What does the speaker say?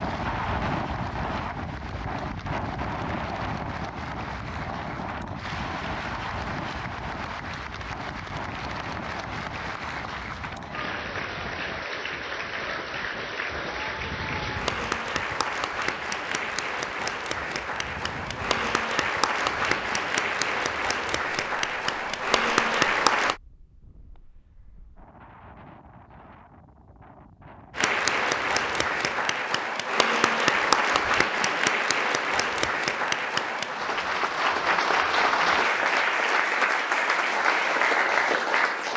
(no speech)